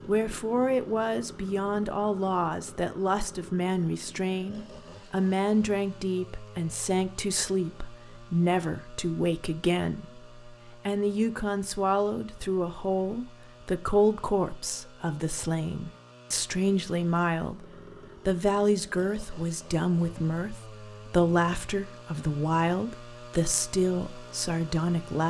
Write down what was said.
Wherefore it was beyond all laws that lust of man restrain. A man drank deep and sank to sleep, never to wake again. And the Yukon swallowed through a hole the cold corpse of the slain. Strangely mild, the valley's girth was dumb with mirth, the laughter of the wild, the still sardonic laugh